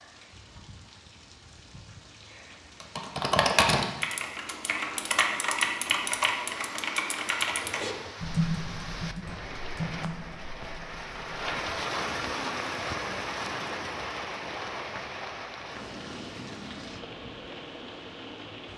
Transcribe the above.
(no speech)